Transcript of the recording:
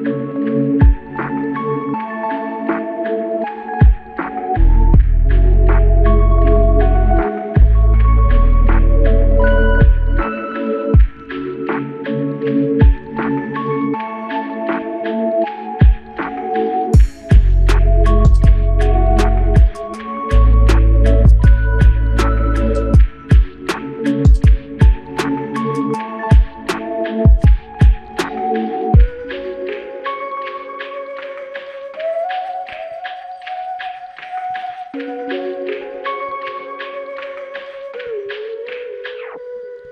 (no speech)